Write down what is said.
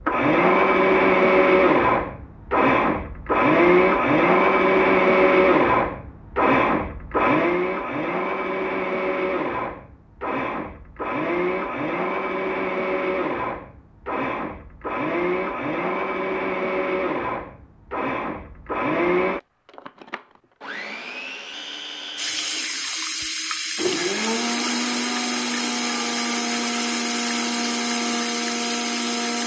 (no speech)